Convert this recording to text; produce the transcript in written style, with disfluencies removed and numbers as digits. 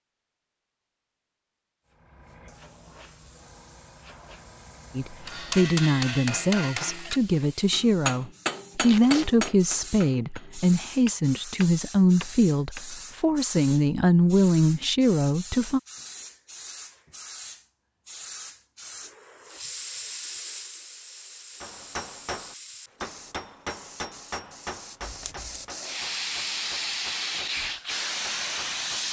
They denied themselves to give it to Shiro. He then took his spade and hastened to his own field, forcing the unwilling Shiro to follow.